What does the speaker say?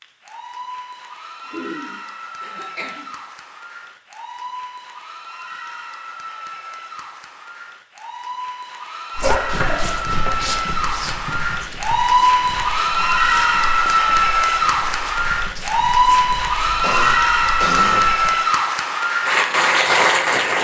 (no speech)